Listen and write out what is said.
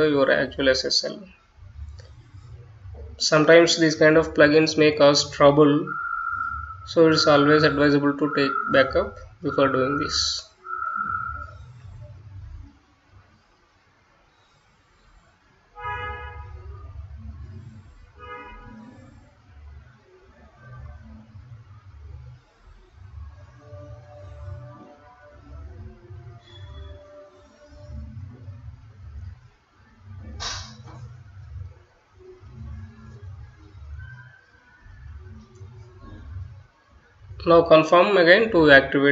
your actual SSL. Sometimes these kind of plugins may cause trouble, so it's always advisable to take backup before doing this. Now confirm again to activate